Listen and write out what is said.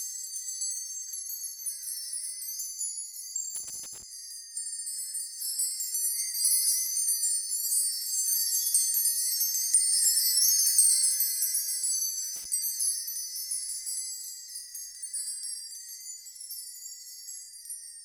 (no speech)